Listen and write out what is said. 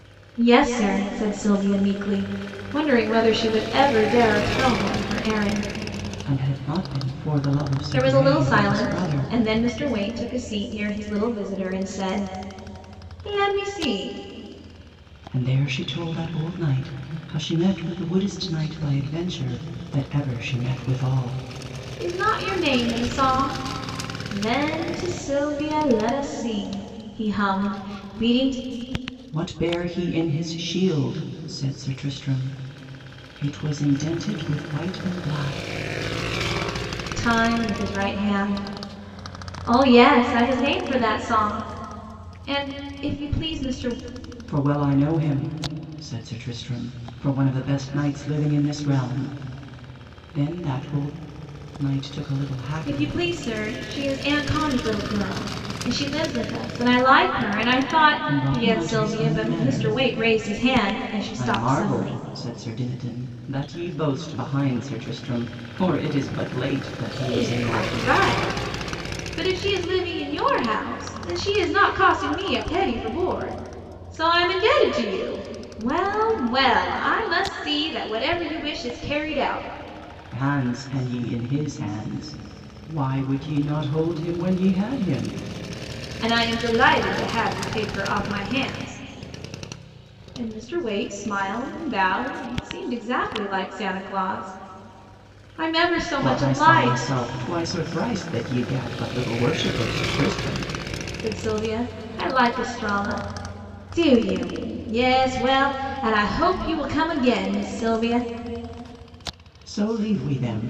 "Yes, sir," said Sylvia meekly, wondering whether she would ever dare tell him her errand. "And had it not been for the love of Sir There was a little silence, and then Mr. Waite took a seat near his little visitor and said, "Let me see." And there she told that old knight how she met with the woodest knight by adventure that ever she met withal. "Is not your name in song? Then to Sylvia let us sing," he hummed, beating "What bare he in his shield?" said Sir Tristram. "It was indented with white and black." Time with his right hand. "Oh yes, I was named for that song. And if you please, Mr. "For well I know him," said Sir Tristram, "for one of the best knights living in this realm." Then that old knight took a little hack. "If you please, sir, she is Aunt Connie's little girl, and she lives with us, and I like her, and I thought," began Sylvia, but Mr. Waite raised his hand, and she stopped suddenly. "I marvel," said Sir Dinadan, "that ye boast behind Sir Tristram, for it is but late that he is in life." "Right. But if she is living in your house, then she is not costing me a penny for board. So I am indebted to you. Well, well, I must see that whatever you wish is carried out." "Hands had ye in his hands. Why would ye not hold him when ye had him?" "And I am delighted to have the paper off my hands." And Mr. Waite smiled and bowed, and seemed exactly like Santa Claus. "I'm ever so much obliged." "I saw myself twice or thrice that ye gat but little worship of Sir Tristram," said Sylvia. "I like Estralla." "Do you? Yes, well, and I hope you will come again, Miss Sylvia." So leave we them